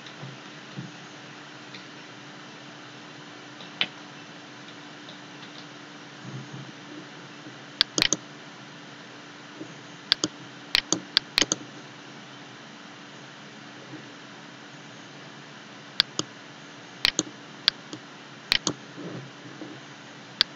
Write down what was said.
(no speech)